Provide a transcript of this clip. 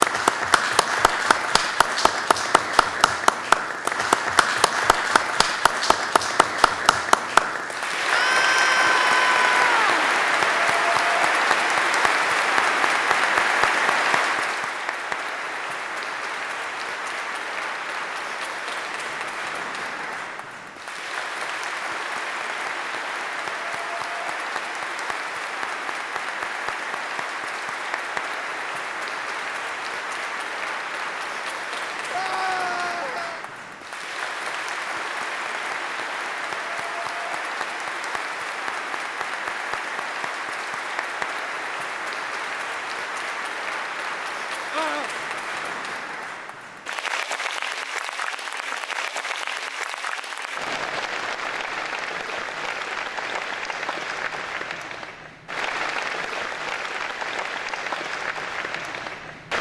(no speech)